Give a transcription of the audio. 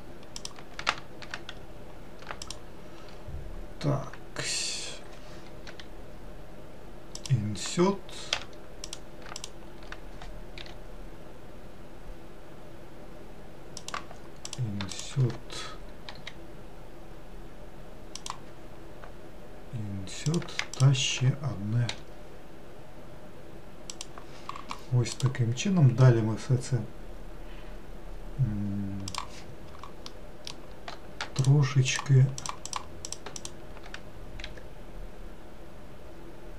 Так. Insert. Та ще одне. Ось таким чином. Далі ми все це трошечки